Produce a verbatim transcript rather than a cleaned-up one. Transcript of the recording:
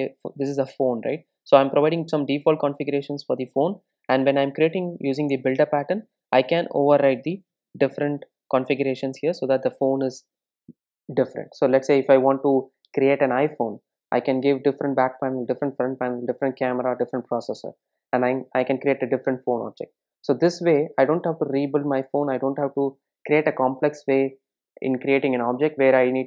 this is a phone, right? So I'm providing some default configurations for the phone, and when I'm creating using the builder pattern, I can override the different configurations here so that the phone is different. So let's say if I want to create an iPhone, I can give different back panel, different front panel, different camera, different processor, and I, I can create a different phone object. So this way I don't have to rebuild my phone. I don't have to create a complex way in creating an object where I need